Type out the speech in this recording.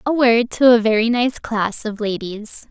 A word to a very nice class of ladies.